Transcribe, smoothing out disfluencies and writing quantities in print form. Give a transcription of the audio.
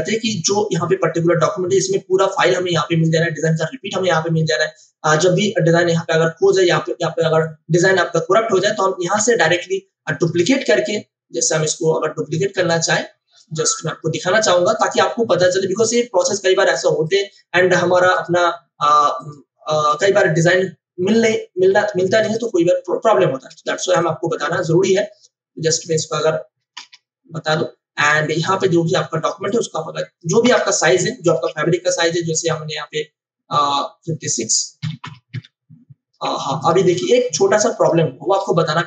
हैं कि जो यहाँ पे पर्टिकुलर डॉक्यूमेंट है इसमें पूरा फाइल हमें यहाँ पे मिल जा रहा है, डिजाइन का रिपीट हमें यहाँ पे मिल जा रहा है। जब भी डिजाइन यहाँ पे अगर खो जाए, यहाँ पे अगर डिजाइन आपका करप्ट हो जाए तो हम यहाँ से डायरेक्टली डुप्लीकेट करके, जैसे हम इसको अगर डुप्लीकेट करना चाहें, जस्ट मैं आपको दिखाना चाहूंगा ताकि आपको पता चले, बिकॉज ये प्रोसेस कई बार ऐसा होते हैं एंड हमारा अपना कई बार डिजाइन मिलता नहीं है तो कोई बार प्रॉब्लम होता है। दैट्स व्हाई हम आपको बताना जरूरी है। जस्ट मैं इसको अगर बता दो एंड यहाँ पे जो भी आपका डॉक्यूमेंट है उसका पता, जो भी आपका साइज है, जो आपका फैब्रिक का साइज है, जैसे हमने यहाँ पे 56, हाँ अभी देखिए एक छोटा सा प्रॉब्लम वो आपको बताना